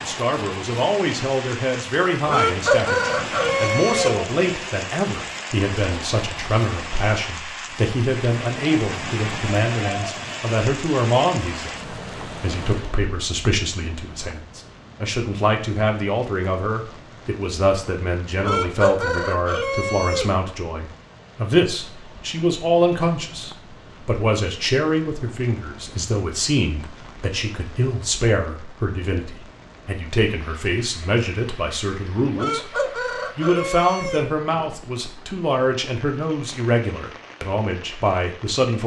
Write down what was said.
Scarboroughs have always held their heads very high in Staffordshire, and more so of late than ever. He had been in such a tremor of passion that he had been unable to get command and answer a letter to Armand, he said, as he took the paper suspiciously into his hands. I shouldn't like to have the altering of her. It was thus that men generally felt in regard to Florence Mountjoy. Of this she was all unconscious, but was as chary with her fingers as though it seemed that she could ill spare her divinity. Had you taken her face and measured it by certain rules, you would have found that her mouth was too large and her nose irregular. Homage by the sudden